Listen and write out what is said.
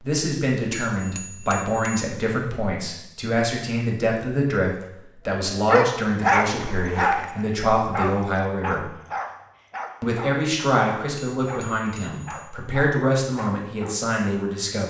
This has been determined by borings at different points to ascertain the depth of the drift that was lodged during the glacial period in the trough of the Ohio River. With every stride, Crispin looked behind him, prepared to rest the moment he had signed they were discovered.